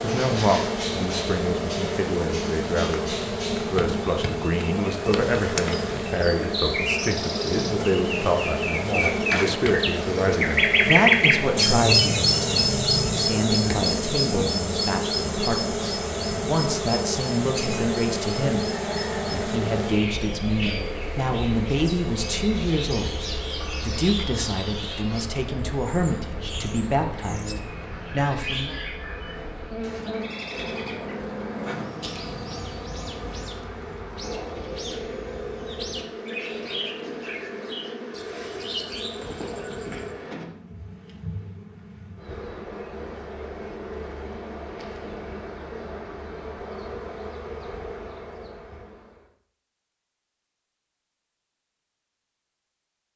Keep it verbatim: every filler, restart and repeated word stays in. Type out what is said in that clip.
During what in the spring in February the gravel grows flush and green, must cover everything with fairy folk instinctively, as if they would be caught up in the moment, and the spirit he was arising in. That is what tries me, standing by a table in his bachelor apartment. Once that same look had been raised to him, and he had gauged its meaning. Now when the baby was two years old, the Duke decided that they must take him to a hermitage to be baptized. Now from...